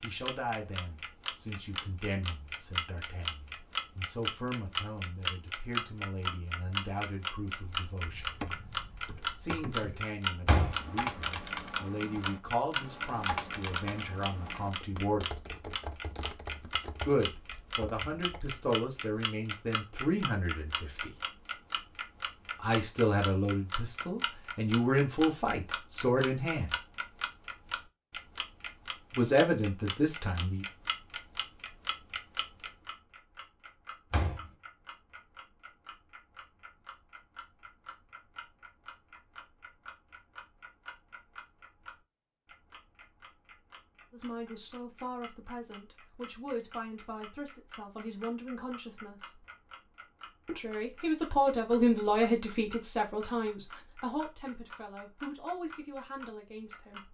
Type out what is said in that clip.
"He shall die, then, since you condemn him," said D'Artagnan, in so firm a tone that it appeared to Milady an undoubted proof of devotion. Seeing D'Artagnan about to leave her, Milady recalled his promise to avenge her on the Comte de Wardes. "Good! For the 100 pistoles there remains then 350." "I still had a loaded pistol, and you were in full fight, sword in hand." It was evident that this time the his mind was so far off the present, which would by and by thrust itself on his wandering consciousness. On the contrary, he was a poor devil whom the lawyer had defeated several times, a hot-tempered fellow who would always give you a handle against him.